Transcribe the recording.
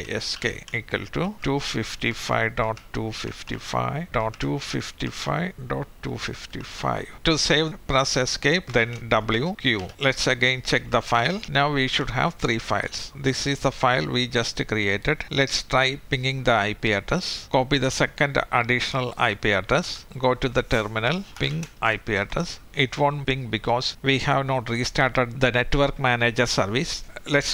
sk equal to 255.255.255.255. To save, press escape, then WQ. Let's again check the file. Now we should have 3 files. This is the file we just created. Let's try pinging the IP address. Copy the second additional IP address. Go to the terminal, ping IP address. It won't ping because we have not restarted the network manager service. Let's